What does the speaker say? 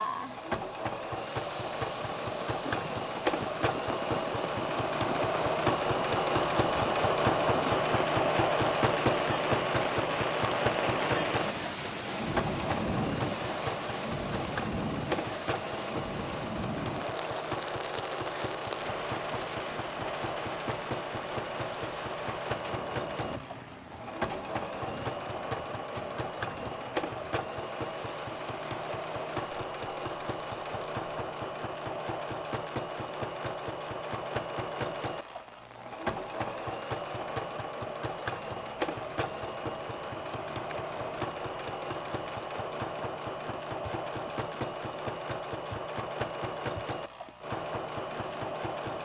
(no speech)